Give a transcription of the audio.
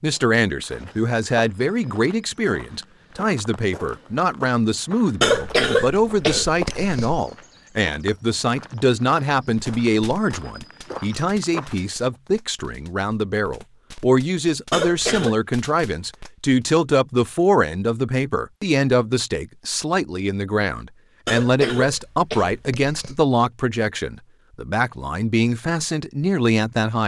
Mr. Anderson, who has had very great experience, ties the paper not round the smooth bill, but over the sight and all. And if the sight does not happen to be a large one, he ties a piece of thick string round the barrel, or uses other similar contrivance to tilt up the fore end of the paper, the end of the stake slightly in the ground, and let it rest upright against the lock projection, the back line being fastened nearly at that height.